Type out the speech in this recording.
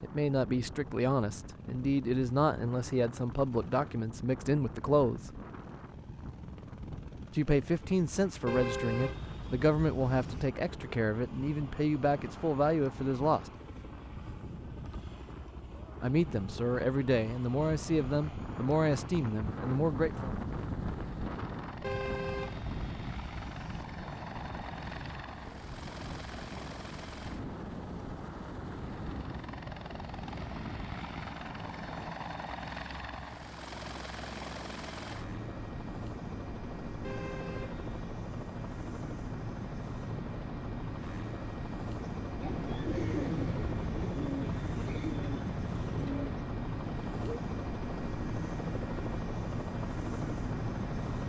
It may not be strictly honest. Indeed, it is not unless he had some public documents mixed in with the clothes. If you pay 15 cents for registering it, the government will have to take extra care of it and even pay you back its full value if it is lost. I meet them, sir, every day, and the more I see of them, the more I esteem them, and the more grateful.